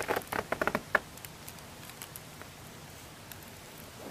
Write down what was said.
(no speech)